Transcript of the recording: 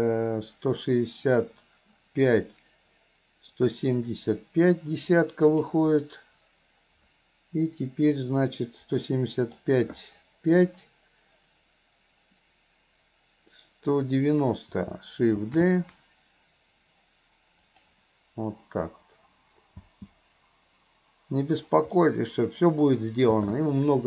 165, 175 десятка выходит. И теперь, значит, 175, 5, 190, Shift-D. Вот так. Не беспокойтесь, что все будет сделано. Ему много